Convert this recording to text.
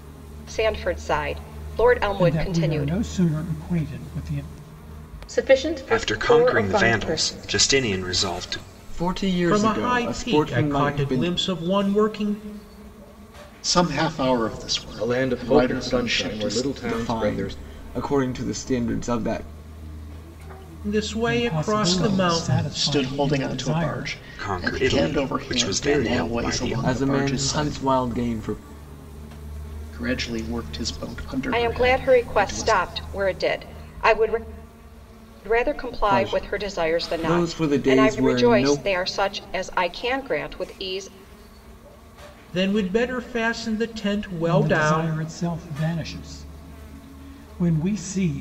Sandford sighed. Lord Elmwood continued. We are no sooner acquainted with the... Sufficient for After conquering the Vandals, Justinian resolved to... 40 years ago, a high peak I caught a glimpse of one working... Some half hour of this work. A land of hope and sunshine where little towns spread theirs according to the standards of that. This way across the mountain stood holding onto a barge. Conquered Italy, which was then held by the As a man hunts wild game for... Gradually worked his boat under. I am glad her request stopped where it did. I would rather comply with her desires than not, and I rejoice they are such as I can grant with ease. Then we'd better fasten the tent well down. The desire itself vanishes. When we see